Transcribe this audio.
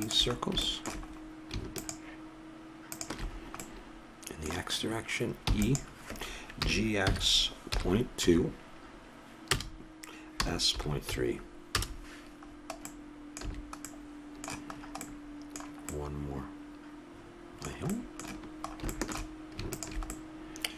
circles. In the x direction, E, gx 0.2, s 0.3. One more. I hope.